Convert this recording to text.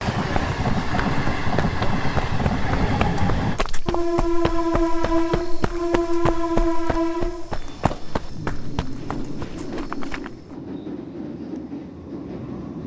(no speech)